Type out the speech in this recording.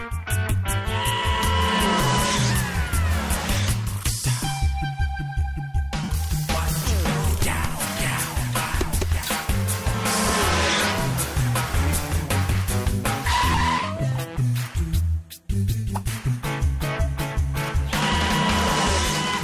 (no speech)